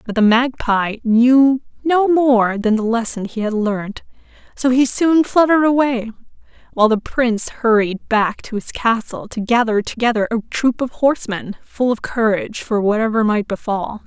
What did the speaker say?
But the magpie knew no more than the lesson he had learned, so he soon fluttered away, while the prince hurried back to his castle to gather together a troop of horsemen full of courage for whatever might befall.